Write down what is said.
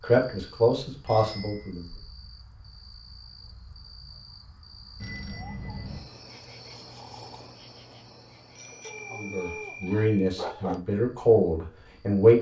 crept as close as possible to the weariness and bitter cold and wait